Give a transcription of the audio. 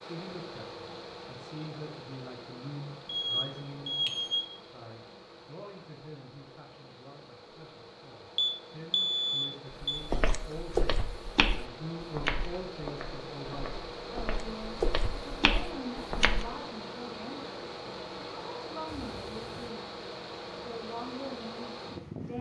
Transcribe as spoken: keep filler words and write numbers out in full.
If you looked at and seeing her to be like the moon rising in the east, like drawing to him who fashions light like pleasure for him who is the creator of all things, and who owns all things for all life.